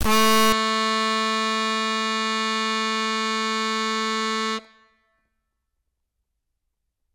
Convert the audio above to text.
(no speech)